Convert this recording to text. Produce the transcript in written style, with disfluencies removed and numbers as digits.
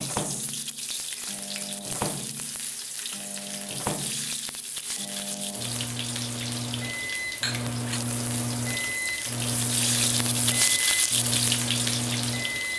(no speech)